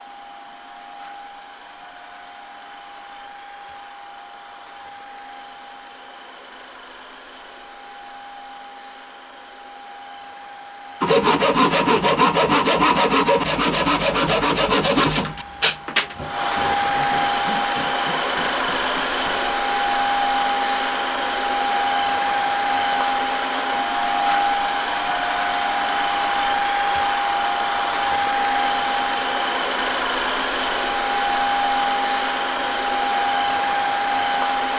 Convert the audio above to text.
(no speech)